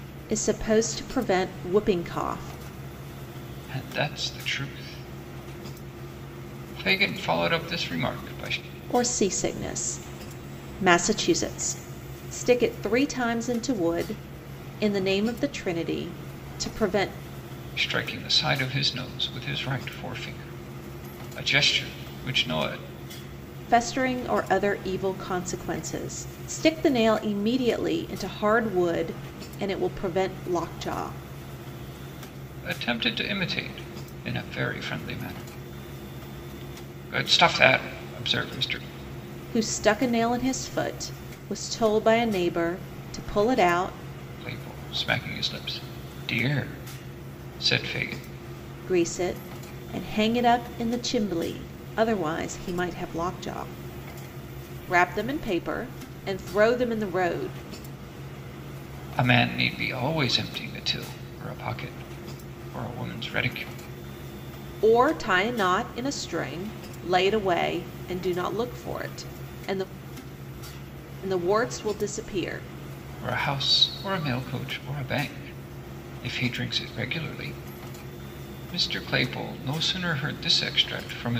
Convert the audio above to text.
is supposed to prevent whooping cough. And that's the truth. Fagin followed up this remark by... Or seasickness. Massachusetts. Stick it 3 times into wood in the name of the Trinity to prevent... Striking the side of his nose with his right forefinger. A gesture which Noah... Festering or other evil consequences. Stick the nail immediately into hard wood and it will prevent lockjaw. Attempted to imitate in a very friendly manner. Good stuff that, observed Mr. Who stuck a nail in his foot, was told by a neighbor to pull it out. Playful, smacking his lips. Dear, said Fagin. Grease it and hang it up in the chimbley, otherwise he might have lockjaw. Wrap them in paper and throw them in the road. A man need be always emptying a till or a pocket or a woman's reticule. Or tie a knot in a string, lay it away, and do not look for it, and the warts will disappear. Or a house, or a mail coach, or a bank, if he drinks it regularly. Mr. Claypole no sooner heard this extract from his